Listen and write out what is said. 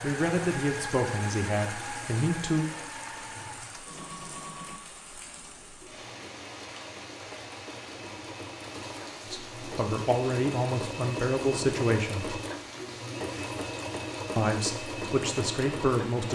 He regretted that he had spoken as he had, and me too. Of her already almost unbearable situation. Lives, which this great bird most